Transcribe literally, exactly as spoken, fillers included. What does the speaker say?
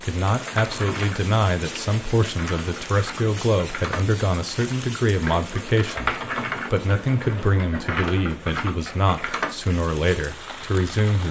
did not absolutely deny that some portions of the terrestrial globe had undergone a certain degree of modification, but nothing could bring him to believe that he was not, sooner or later, to resume his